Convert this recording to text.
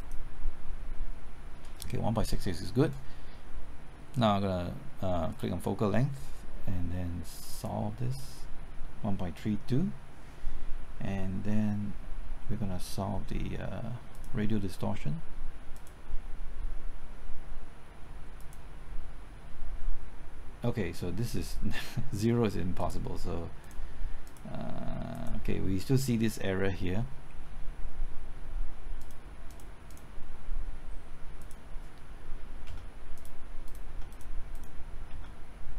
Okay, 1.66 is good. Now I'm gonna click on focal length and then solve this 1.32, and then we're gonna solve the radial distortion. Okay, so this is 0 is impossible, so okay, we still see this error here.